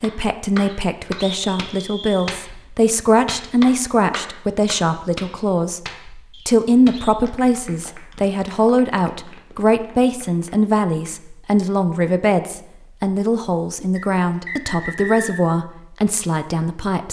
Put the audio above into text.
They pecked and they pecked with their sharp little bills. They scratched and they scratched with their sharp little claws, till in the proper places they had hollowed out great basins and valleys and long river beds and little holes in the ground, the top of the reservoir, and slide down the pipes.